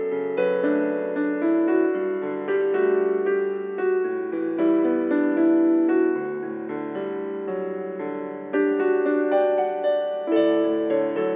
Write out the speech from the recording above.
(no speech)